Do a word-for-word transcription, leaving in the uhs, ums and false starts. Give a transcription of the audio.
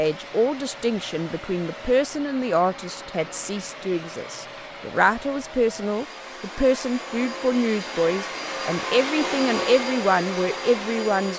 age, all distinction between the person and the artist had ceased to exist. The writer was personal, the person food for newsboys, and everything and everyone were everyone's